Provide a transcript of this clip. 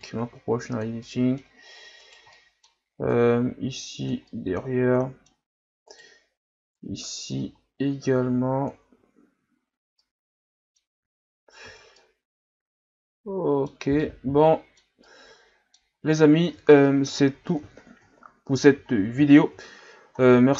maximum proportional editing. Ici derrière, ici également. Ok, bon les amis, c'est tout pour cette vidéo. Merci.